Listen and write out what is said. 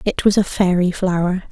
It was a fairy flower.